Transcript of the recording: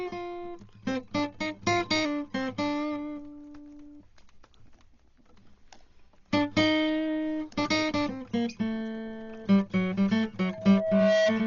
(no speech)